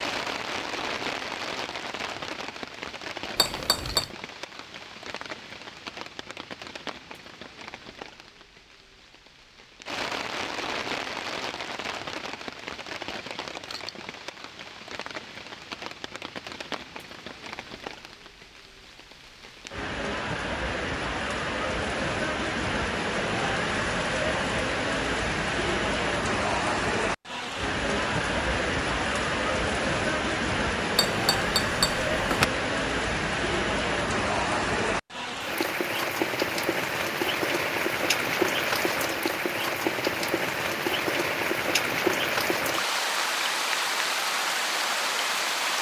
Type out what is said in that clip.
(no speech)